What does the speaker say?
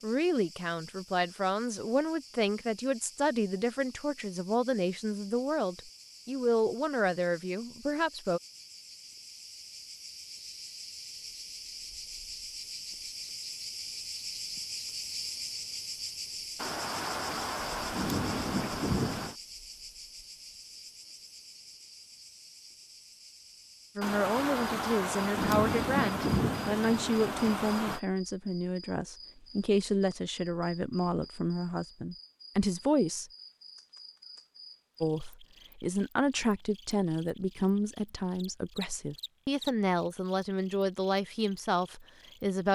Really, Count, replied Franz, one would think that you had studied the different tortures of all the nations of the world. You will, one or other of you, perhaps both. From her own what it is in her power to grant. That night she wrote to inform her parents of her new address, in case a letter should arrive at Marlott from her husband. And his voice, both, is an unattractive tenor that becomes at times aggressive. Ethan nails and let him enjoy the life he himself is about